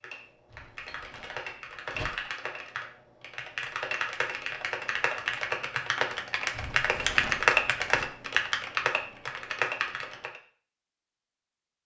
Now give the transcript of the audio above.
(no speech)